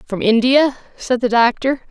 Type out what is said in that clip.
"From India?" said the doctor.